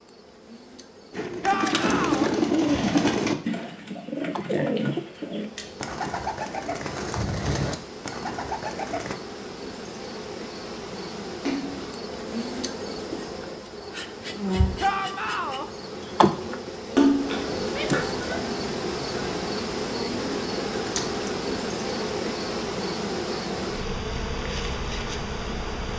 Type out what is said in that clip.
(no speech)